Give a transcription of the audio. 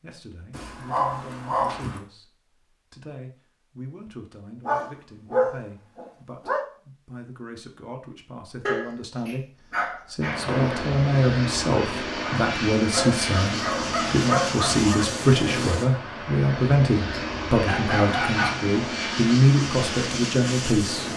Yesterday, we dined on Vesuvius. Today, we were to have dined on the victim of pay, but by the grace of God, which passeth all understanding, since Bartolomeo himself, that weather soothsayer, did not proceed as British weather, we are prevented, public and private accounts agree, in the immediate prospect of a general peace.